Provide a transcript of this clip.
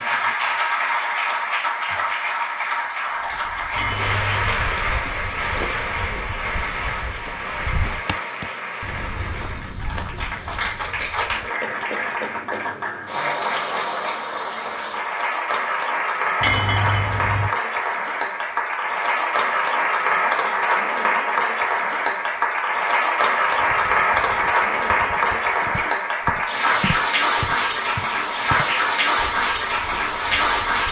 (no speech)